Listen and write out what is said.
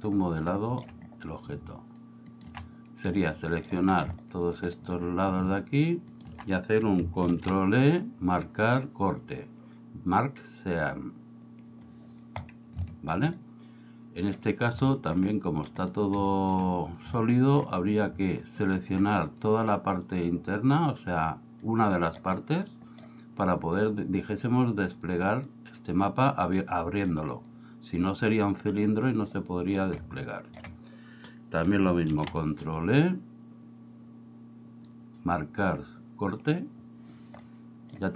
zoom modelado el objeto. Sería seleccionar todos estos lados de aquí y hacer un control E, marcar corte, mark seam, ¿vale? En este caso también, como está todo sólido, habría que seleccionar toda la parte interna, o sea, una de las partes, para poder, dijésemos, desplegar este mapa abriéndolo. Si no, sería un cilindro y no se podría desplegar. También lo mismo, control E, marcar corte.